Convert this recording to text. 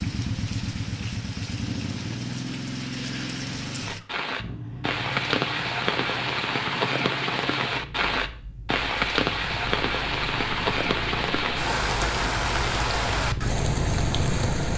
(no speech)